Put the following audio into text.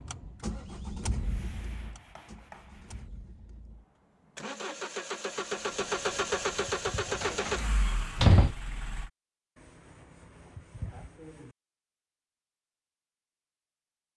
(no speech)